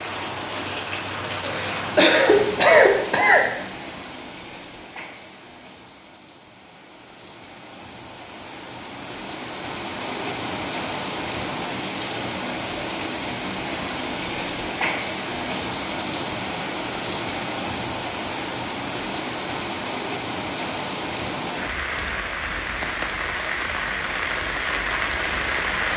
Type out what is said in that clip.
(no speech)